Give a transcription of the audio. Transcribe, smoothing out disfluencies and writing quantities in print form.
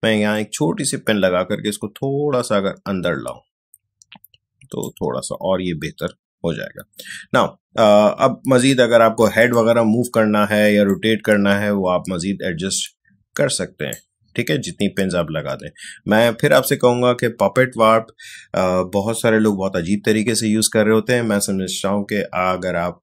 मैं यहाँ एक छोटी सी पेन लगा करके इसको थोड़ा सा अगर अंदर लाऊं तो थोड़ा सा और ये बेहतर हो जाएगा। नाउ अब मजीद अगर आपको हेड वगैरह मूव करना है या रोटेट करना है वो आप मजीद एडजस्ट कर सकते हैं, ठीक है, जितनी पेन्स आप लगा दें। मैं फिर आपसे कहूँगा कि पपेट वार्प बहुत सारे लोग बहुत अजीब तरीके से यूज़ कर रहे होते हैं। मैं समझता हूँ कि अगर आप